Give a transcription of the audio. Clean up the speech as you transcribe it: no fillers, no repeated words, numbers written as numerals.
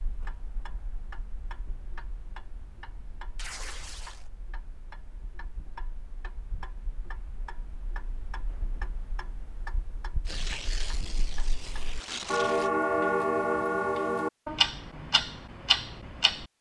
(no speech)